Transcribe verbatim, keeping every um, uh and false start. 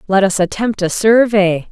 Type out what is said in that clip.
Let us attempt a survey.